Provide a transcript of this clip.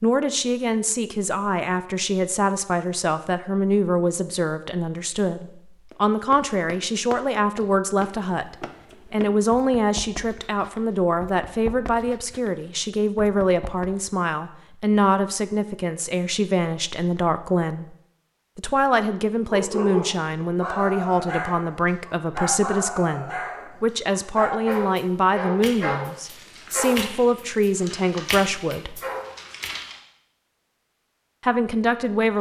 Nor did she again seek his eye after she had satisfied herself that her maneuver was observed and understood. On the contrary, she shortly afterwards left the hut, and it was only as she tripped out from the door that, favored by the obscurity, she gave Waverley a parting smile and nod of significance ere she vanished in the dark glen. The twilight had given place to moonshine when the party halted upon the brink of a precipitous glen, which, as partly enlightened by the moonbeams, seemed full of trees and tangled brushwood. Having conducted Waverley